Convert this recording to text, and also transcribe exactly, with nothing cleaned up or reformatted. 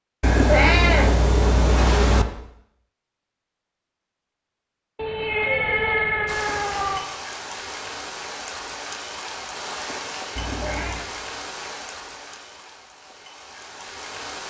(no speech)